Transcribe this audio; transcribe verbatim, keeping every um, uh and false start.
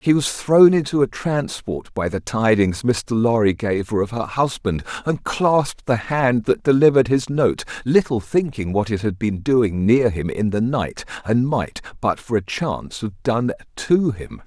He was thrown into a transport by the tidings Mister Lorry gave her of her husband, and clasped the hand that delivered his note, little thinking what it had been doing near him in the night, and might, but for a chance, have done to him.